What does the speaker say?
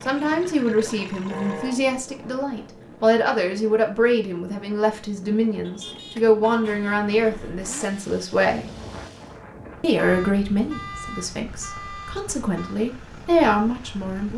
Sometimes he would receive him with enthusiastic delight, while at others he would upbraid him with having left his dominions to go wandering around the earth in this senseless way. "They are a great many," said the Sphinx. "Consequently, they are much more important."